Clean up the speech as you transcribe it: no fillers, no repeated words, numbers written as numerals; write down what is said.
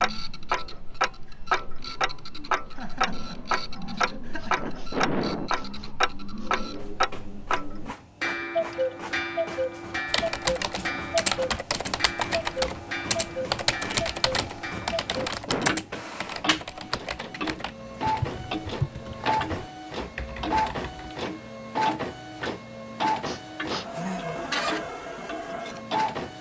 (no speech)